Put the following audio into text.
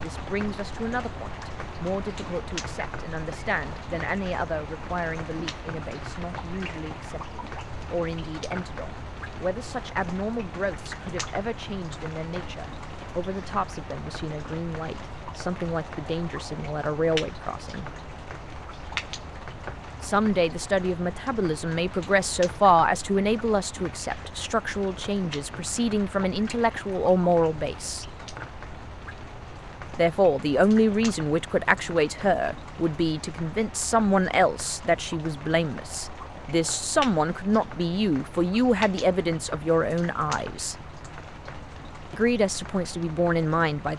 This brings us to another point, more difficult to accept and understand than any other requiring belief in a base not usually accepted, or indeed entered on, whether such abnormal growths could have ever changed in their nature. Over the tops of them was seen a green light, something like the danger signal at a railway crossing. Someday the study of metabolism may progress so far as to enable us to accept structural changes proceeding from an intellectual or moral base. Therefore, the only reason which could actuate her would be to convince someone else that she was blameless. This someone could not be you, for you had the evidence of your own eyes. Agreed as to points to be borne in mind by